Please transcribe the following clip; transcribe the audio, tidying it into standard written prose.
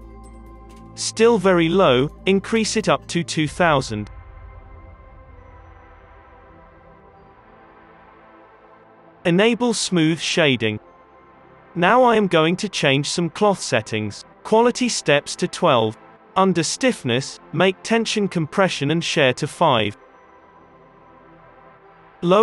Still very low, increase it up to 2000. Enable smooth shading. Now I am going to change some cloth settings. Quality steps to 12. Under stiffness, make tension compression and shear to 5. Lower